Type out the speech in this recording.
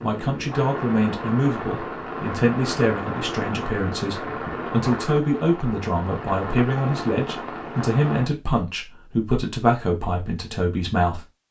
My country dog remained immovable, intently staring at these strange appearances, until Toby opened the drama by appearing on his ledge, and to him entered Punch, who put a tobacco pipe into Toby's mouth.